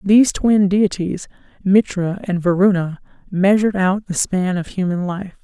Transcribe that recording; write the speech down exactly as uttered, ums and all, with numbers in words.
These twin deities, Mitra and Varuna, measured out the span of human life.